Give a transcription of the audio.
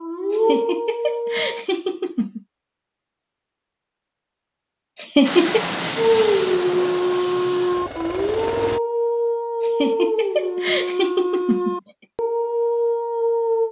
(no speech)